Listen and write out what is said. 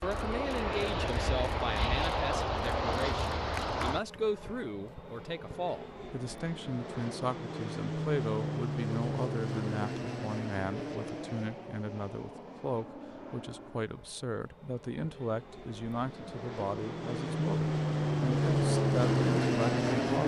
For a command engage himself by a manifest declaration, he must go through or take a fall. The distinction between Socrates and Plato would be no other than that of one man with a tunic and another with a cloak, which is quite absurd, that the intellect is united to the body as its motive, and hence that the intellect